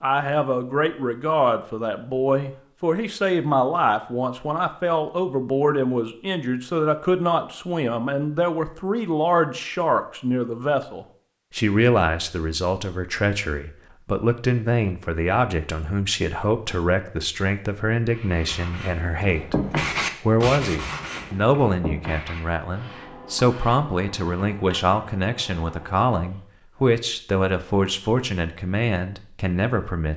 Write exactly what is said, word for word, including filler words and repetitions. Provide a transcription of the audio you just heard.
I have a great regard for that boy, for he saved my life once when I fell overboard and was injured so that I could not swim, and there were three large sharks near the vessel." She realized the result of her treachery, but looked in vain for the object on whom she had hoped to wreak the strength of her indignation and her hate. Where was he? Noble in you, Captain Rattlin, so promptly to relinquish all connection with a calling which, though it affords fortune and command, can never permit